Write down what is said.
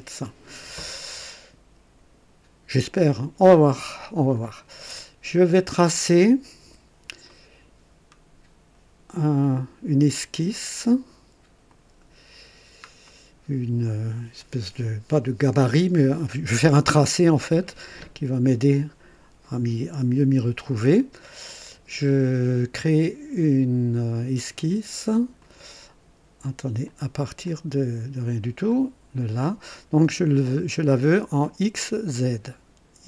J'espère. On va voir. On va voir. Je vais tracer une esquisse. Une espèce de, pas de gabarit, mais je vais faire un tracé en fait, qui va m'aider à mieux m'y retrouver. Je crée une esquisse, attendez, à partir de rien du tout, de là, donc je la veux en XZ.